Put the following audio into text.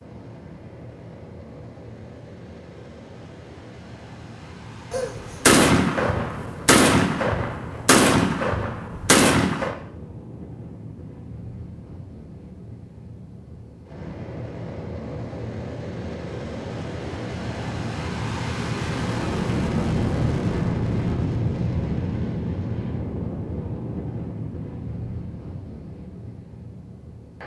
(no speech)